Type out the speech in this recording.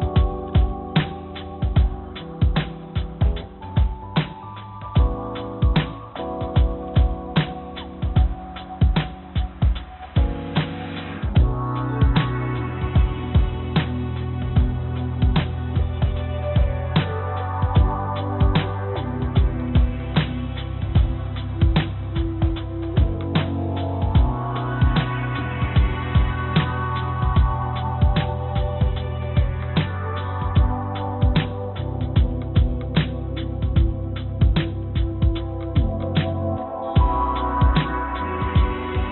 (no speech)